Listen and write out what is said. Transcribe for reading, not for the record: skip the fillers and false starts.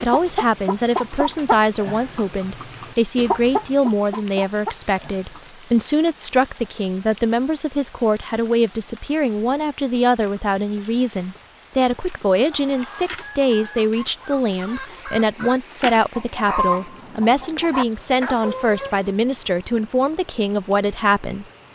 It always happens that if a person's eyes are once opened, they see a great deal more than they ever expected, and soon it struck the king that the members of his court had a way of disappearing one after the other without any reason. They had a quick voyage, and in 6 days they reached the land, and at once set out for the capital, a messenger being sent on first by the minister to inform the king of what had happened.